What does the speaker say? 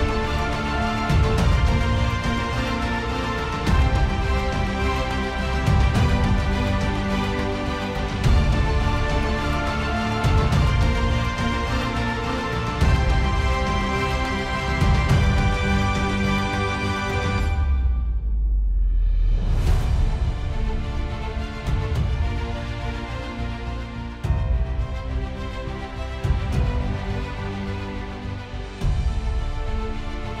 (no speech)